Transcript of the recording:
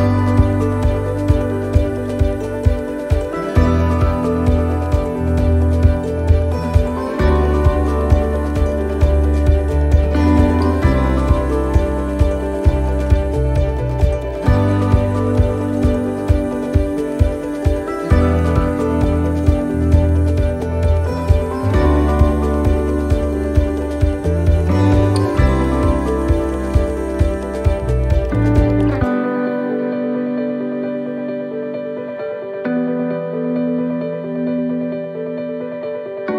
(no speech)